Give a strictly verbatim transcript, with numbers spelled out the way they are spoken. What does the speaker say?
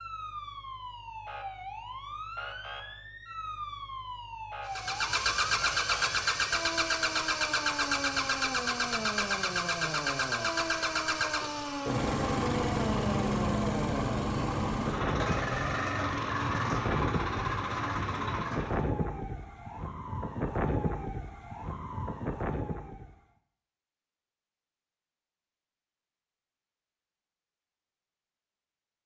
(no speech)